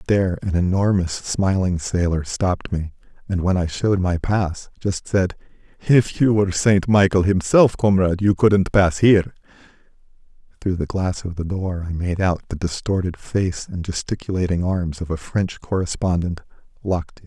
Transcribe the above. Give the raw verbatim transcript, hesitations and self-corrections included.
There, an enormous, smiling sailor stopped me, and when I showed my pass, just said, "If you were Saint Michael himself, comrade, you couldn't pass here." Through the glass of the door, I made out the distorted face and gesticulating arms of a French correspondent, Lochte.